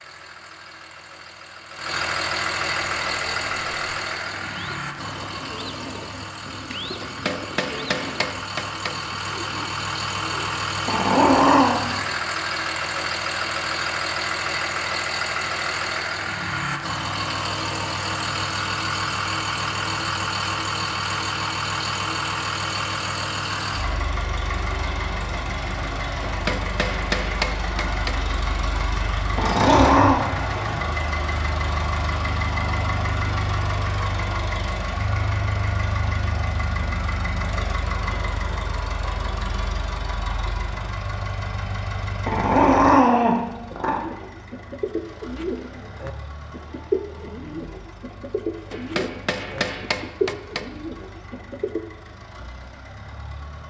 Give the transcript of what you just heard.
(no speech)